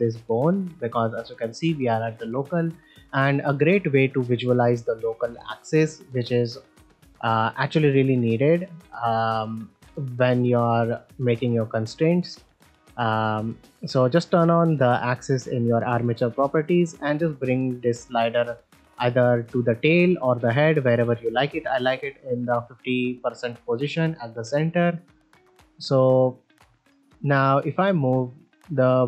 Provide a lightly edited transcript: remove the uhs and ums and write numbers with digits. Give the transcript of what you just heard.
this bone, because as you can see we are at the local, and a great way to visualize the local axis, which is actually really needed when you're making your constraints. So just turn on the axis in your armature properties and just bring this slider either to the tail or the head, wherever you like it. I like it in the 50% position at the center. So now if I move the